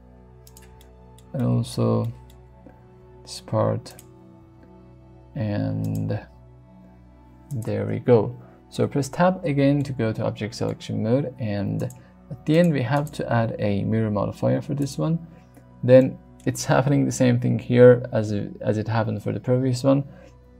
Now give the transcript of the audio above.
and also this part, and there we go. So press tab again to go to object selection mode, and at the end we have to add a mirror modifier for this one. Then it's happening the same thing here as it happened for the previous one.